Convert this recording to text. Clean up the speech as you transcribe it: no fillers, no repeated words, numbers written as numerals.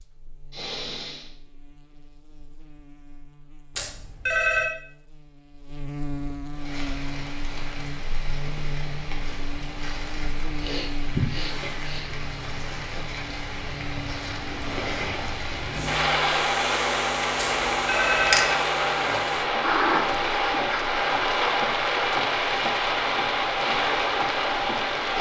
(no speech)